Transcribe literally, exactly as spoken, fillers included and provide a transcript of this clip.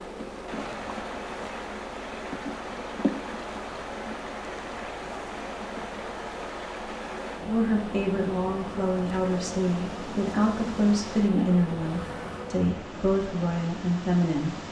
Or her favorite long flowing outer sleeve without the close fitting inner one to be both royal and feminine.